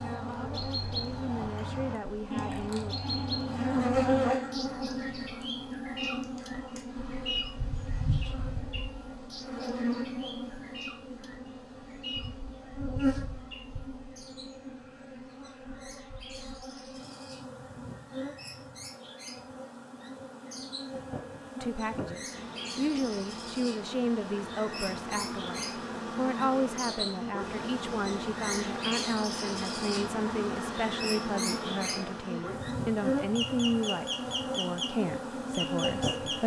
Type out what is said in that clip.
In the nursery that we had when we two packages. Usually, she was ashamed of these outbursts afterward, for it always happened that after each one she found that Aunt Allison had planned something especially pleasant for her entertainment. "And on anything you like, or can," said Horace.